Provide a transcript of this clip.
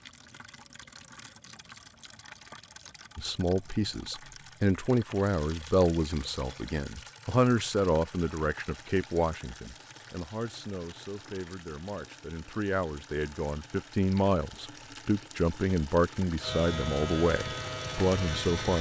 small pieces, and in 24 hours Bell was himself again. The hunters set off in the direction of Cape Washington, and the hard snow so favored their march that in 3 hours they had gone 15 miles, Duke jumping and barking beside them all the way. Blood had so far